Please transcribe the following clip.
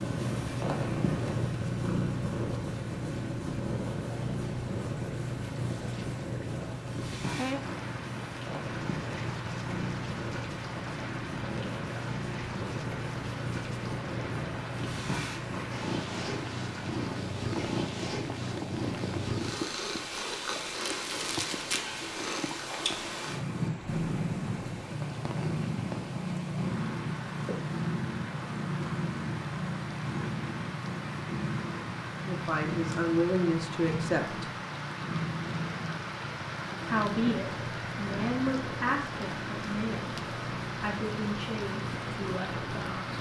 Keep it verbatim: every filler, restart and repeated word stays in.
Find his unwillingness to accept. Howbeit, the man was asked for a minute. I did in shade, he left the house.